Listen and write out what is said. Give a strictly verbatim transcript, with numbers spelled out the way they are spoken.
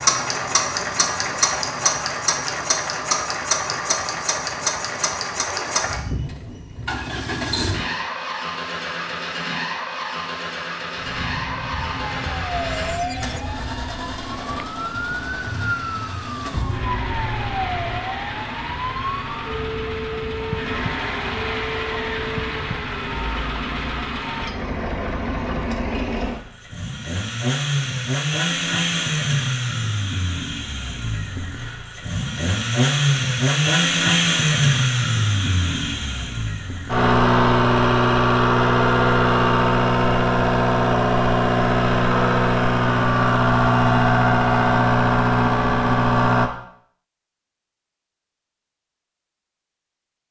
(no speech)